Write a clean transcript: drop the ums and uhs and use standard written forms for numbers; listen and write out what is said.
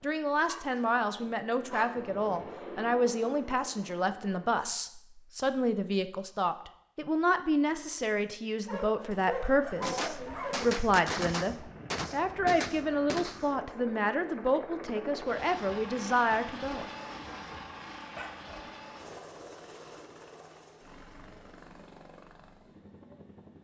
During the last 10 miles we met no traffic at all, and I was the only passenger left in the bus. Suddenly the vehicle stopped. "It will not be necessary to use the boat for that purpose," replied Glinda. "After I have given a little thought to the matter, the boat will take us wherever we desire to go."